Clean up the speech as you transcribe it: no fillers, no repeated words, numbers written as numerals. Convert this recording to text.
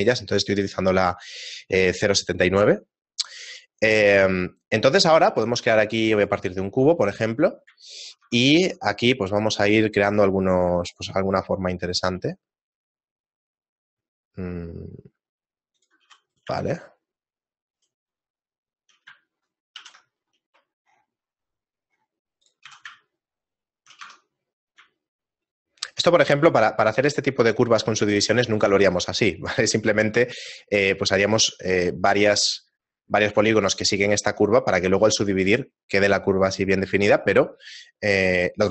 entonces estoy utilizando la 0.79. Entonces ahora podemos crear aquí, voy a partir de un cubo, por ejemplo, y aquí pues vamos a ir creando alguna forma interesante. Vale. Esto, por ejemplo, para hacer este tipo de curvas con subdivisiones nunca lo haríamos así, ¿vale? Simplemente pues haríamos varios polígonos que siguen esta curva para que luego al subdividir quede la curva así bien definida, pero